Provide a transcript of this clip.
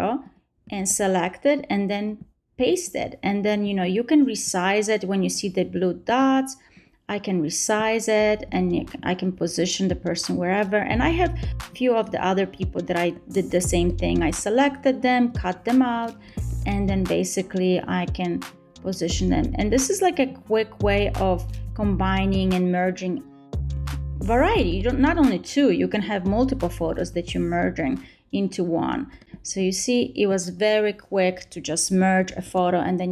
and select it and then paste it. And then, you know, you can resize it when you see the blue dots. I can resize it and I can position the person wherever. And I have a few of the other people that I did the same thing. I selected them, cut them out, and then basically I can position them. And this is like a quick way of combining and merging variety. You don't, not only two, you can have multiple photos that you're merging into one. So you see, it was very quick to just merge a photo and then